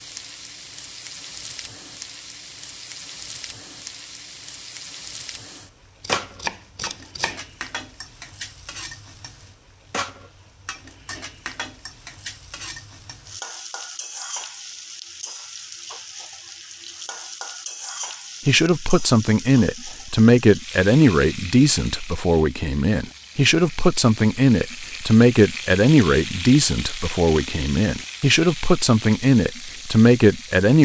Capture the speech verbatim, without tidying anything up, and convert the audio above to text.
He should have put something in it to make it, at any rate, decent before we came in. He should have put something in it to make it, at any rate, decent before we came in. He should have put something in it to make it, at any